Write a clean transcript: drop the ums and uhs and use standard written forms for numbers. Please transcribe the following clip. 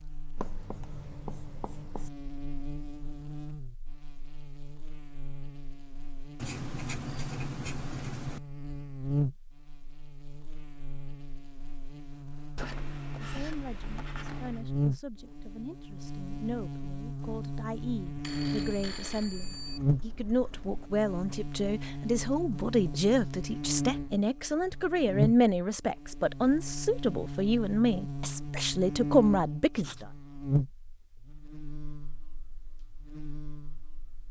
Zen legends furnish a subject of an interesting noble called Dai, the Great Assembly. He could not walk well on tiptoe, and his whole body jerked at each step. An excellent career in many respects, but unsuitable for you and me, especially to Comrade Bickerstaff.